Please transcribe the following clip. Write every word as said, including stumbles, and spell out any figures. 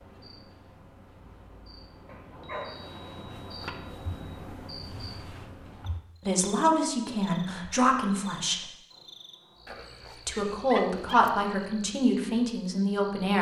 As loud as you can, Drachenflesh, to a cold caught by her continued faintings in the open air.